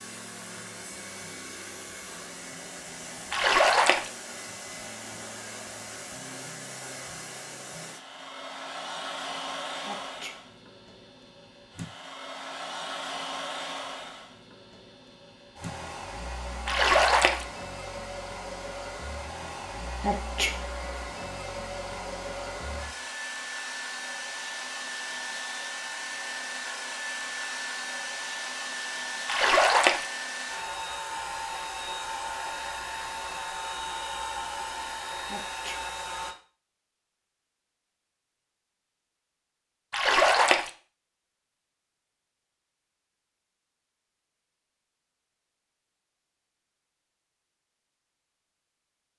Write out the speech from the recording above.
(no speech)